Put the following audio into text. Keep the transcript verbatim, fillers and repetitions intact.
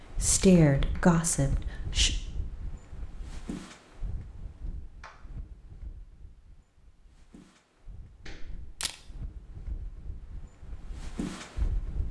stared, gossiped, sh